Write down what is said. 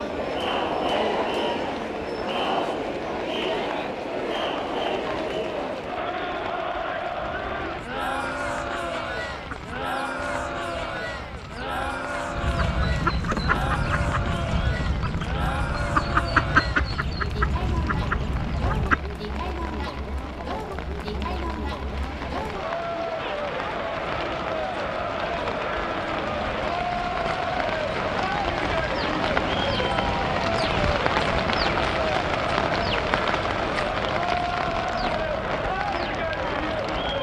(no speech)